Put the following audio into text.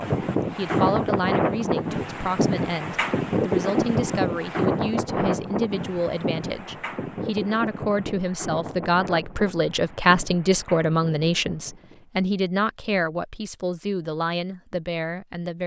He had followed a line of reasoning to its proximate end. The resulting discovery he would use to his individual advantage. He did not accord to himself the godlike privilege of casting discord among the nations, and he did not care what peaceful zoo the lion, the bear, and the